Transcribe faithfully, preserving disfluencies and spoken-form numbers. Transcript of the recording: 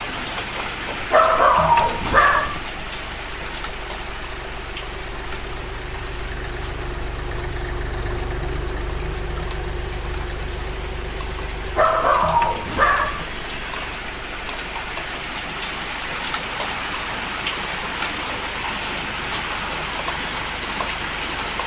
(no speech)